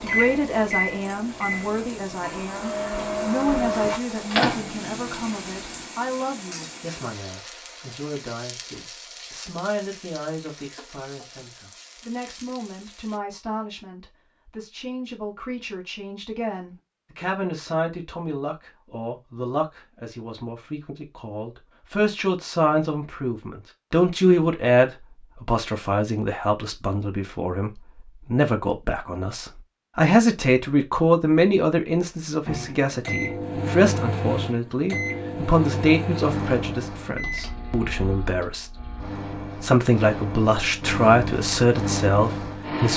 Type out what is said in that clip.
Degraded as I am, unworthy as I am, knowing as I do that nothing can ever come of it, I love you. Yes, Manuel. Enjoy your dive, please. Smile at the eyes of the expiring phantom. The next moment, to my astonishment, this changeable creature changed again. The cabin assigned to Tommy Luck, or the Luck as he was more frequently called, first showed signs of improvement. Don't you, he would add, apostrophizing the helpless bundle before him, never go back on us. I hesitate to recall the many other instances of his sagacity, dressed, unfortunately, upon the statements of prejudiced friends, foolish and embarrassed. Something like a blush tried to assert itself in his